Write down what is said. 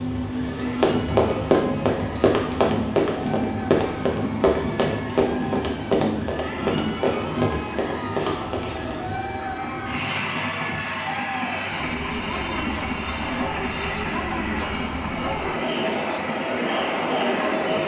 (no speech)